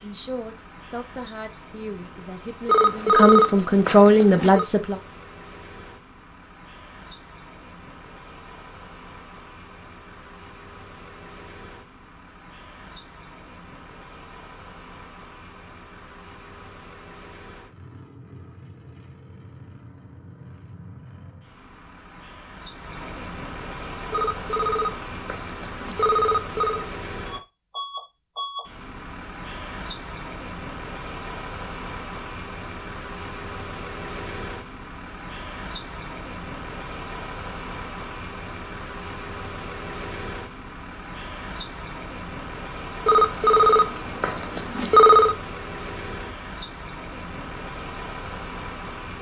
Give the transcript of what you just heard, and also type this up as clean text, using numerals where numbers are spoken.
In short, Dr. Hart's theory is that hypnotism comes from controlling the blood supply.